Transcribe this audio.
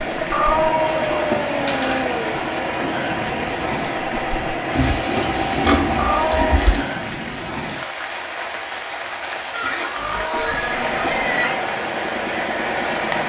(no speech)